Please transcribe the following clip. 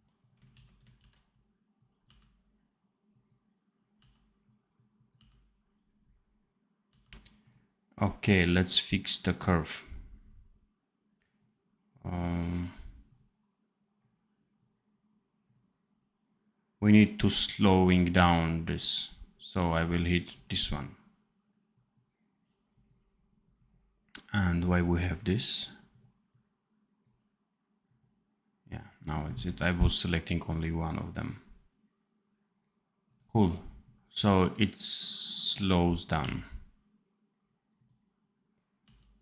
Okay, let's fix the curve. We need to slowing down this, so I will hit this one. And why we have this? Yeah, now it's it. I was selecting only one of them. Cool. So it slows down.